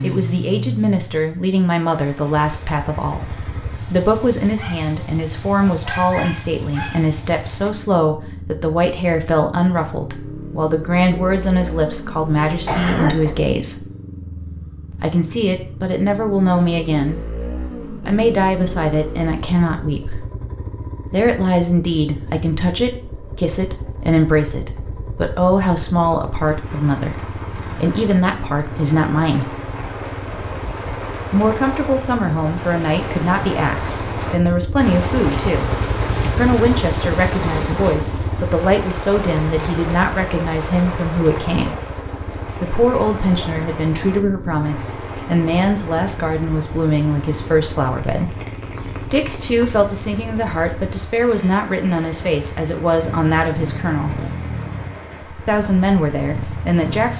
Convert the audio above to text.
It was the aged minister leading my mother the last path of all. The book was in his hand, and his form was tall and stately, and his step so slow that the white hair fell unruffled, while the grand words on his lips called majesty into his gaze. I can see it, but it never will know me again. I may die beside it, and I cannot weep. There it lies indeed. I can touch it, kiss it, and embrace it. But oh, how small a part of Mother. And even that part is not mine. A more comfortable summer home for a night could not be asked, and there was plenty of food, too. Colonel Winchester recognized the voice, but the light was so dim that he did not recognize him from who it came. The poor old pensioner had been true to her promise, and man's last garden was blooming like his first flower bed. Dick, too, felt a sinking of the heart, but despair was not written on his face as it was on that of his colonel. 1,000 men were there, and that Jack's